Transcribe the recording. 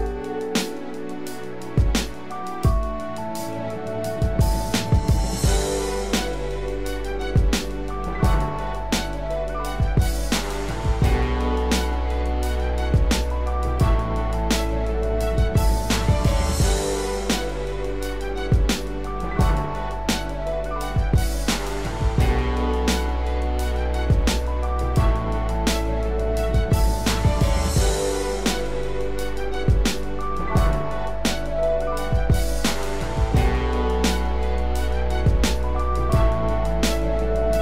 (no speech)